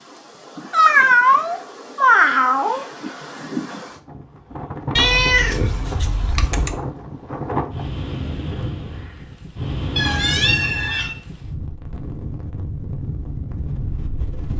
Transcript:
(no speech)